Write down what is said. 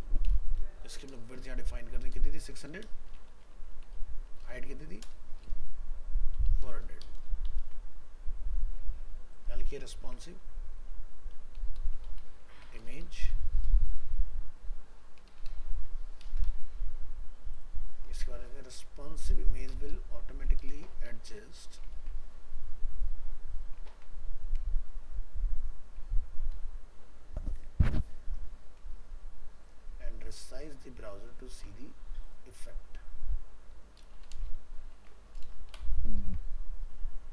इसकी हम लोग विड्थ यहाँ डिफाइन कर दें, कितनी थी 600, हाइट कितनी थी 400, यहाँ लिखिए रेस्पॉन्सिव इमेज, इसके बारे में responsive image will automatically adjust and resize the browser to see the effect.